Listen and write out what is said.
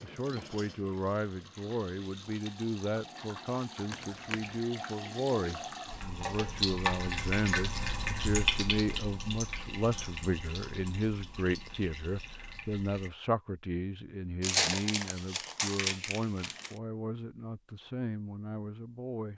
The shortest way to arrive at glory would be to do that for conscience which we do for glory. The virtue of Alexander appears to me of much less vigour in his great theatre than that of Socrates in his mean and obscure employment. Why was it not the same when I was a boy?